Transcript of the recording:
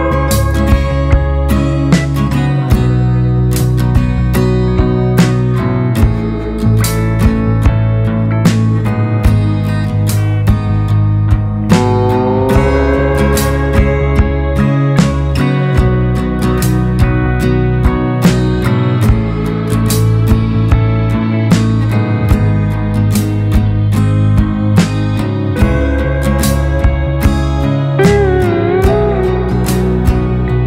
(no speech)